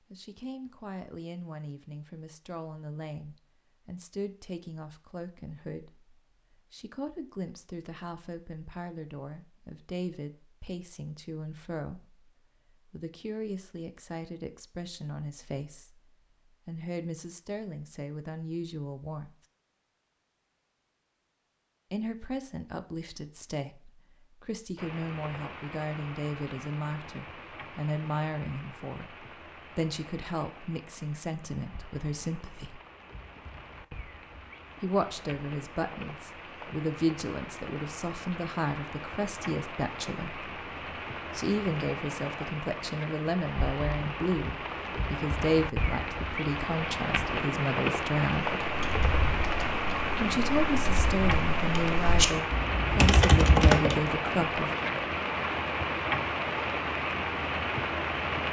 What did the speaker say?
as she came quietly in one evening from a stroll in the lane, and stood taking off cloak and hood, she caught a glimpse through the half-open parlour door of David pacing to and fro, with a curiously excited expression on his face, and heard Mrs. Stirling say with unusual warmth, in her present uplifted state, Christie could no more help regarding David as a martyr and admiring him for it, than she could help mixing sentiment with her sympathy. He watched over his buttons with a vigilance that would have softened the heart of the crustiest bachelor. She even gave herself the complexion of a lemon by wearing blue, because David liked the pretty contrast with his mother's drab. When she told Mrs. Stirling of the new arrival, placid little lady gave a cluck of